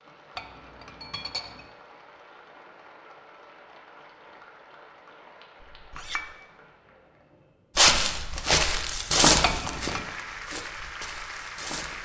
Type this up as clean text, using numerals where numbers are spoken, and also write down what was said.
(no speech)